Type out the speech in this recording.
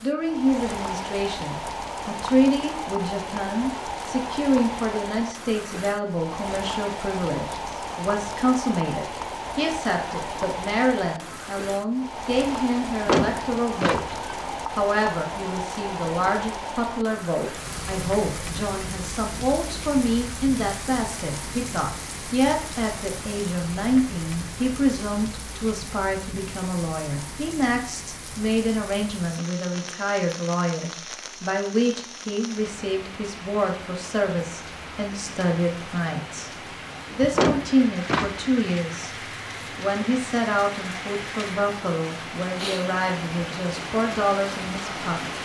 During his administration, a treaty with Japan, securing for the United States valuable commercial privileges, was consummated. He accepted, but Maryland alone gave him her electoral vote. However, he received a large popular vote. I hope John has some votes for me in that basket, he thought. Yet, at the age of 19, he presumed to aspire to become a lawyer. He next made an arrangement with a retired lawyer, by which he received his board for service and studied nights. This continued for 2 years. When he set out on foot for Buffalo, where he arrived with just $4 in his pocket,